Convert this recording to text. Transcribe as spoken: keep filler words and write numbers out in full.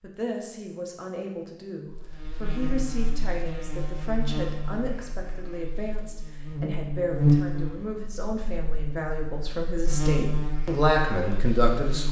But this he was unable to do, for he received tidings that the French had unexpectedly advanced, and had barely time to remove his own family and valuables from his estate. Lackman conducted a